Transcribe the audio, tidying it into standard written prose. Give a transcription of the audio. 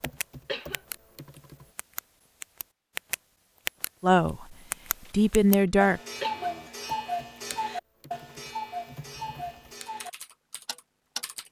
Low, deep in their dark.